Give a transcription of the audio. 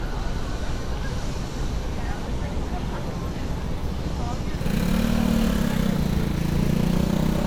(no speech)